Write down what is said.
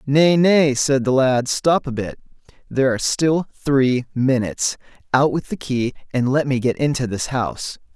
"Nay, nay," said the lad, "stop a bit. There are still 3 minutes. Out with the key, and let me get into this house."